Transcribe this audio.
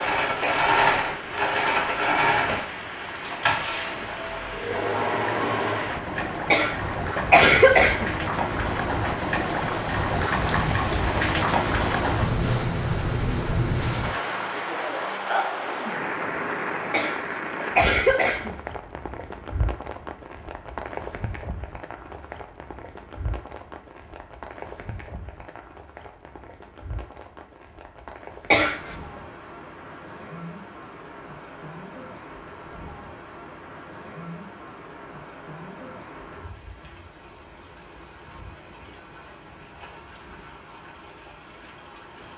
(no speech)